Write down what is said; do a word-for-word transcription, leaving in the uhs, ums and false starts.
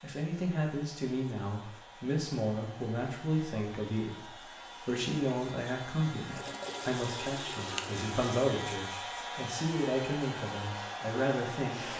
If anything happens to me now, Miss Moore will naturally think of you, for she knows I have company. I must catch him when he comes out of church, and see what I can make of him. I rather think